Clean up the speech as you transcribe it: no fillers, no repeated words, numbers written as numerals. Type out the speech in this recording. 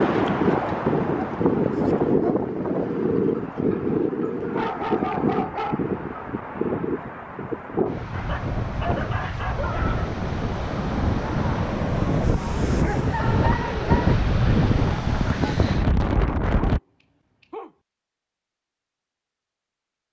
(no speech)